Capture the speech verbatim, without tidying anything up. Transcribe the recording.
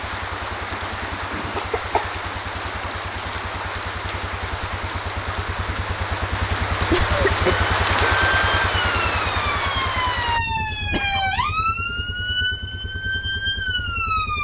(no speech)